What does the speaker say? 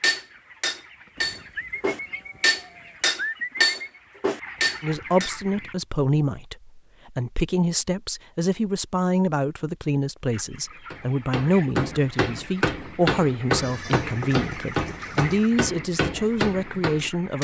He was obstinate as pony might, and picking his steps as if he were spying about for the cleanest places, and would by no means dirty his feet or hurry himself inconveniently. And these it is the chosen recreation of